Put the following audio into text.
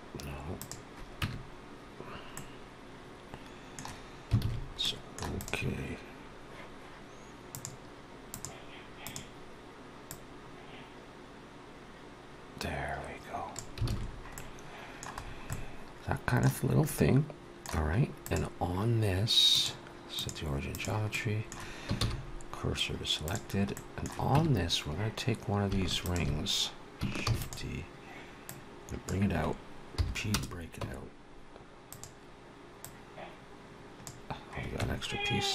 Okay. There we go. That kind of little thing. All right. And on this, set the origin geometry. Cursor is selected. And on this, we're going to take one of these rings. Shift D. Bring it out. P, break it out. Oh, we got an extra piece.